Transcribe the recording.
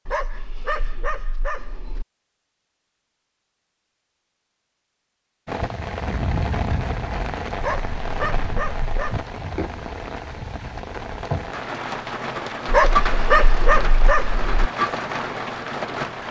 (no speech)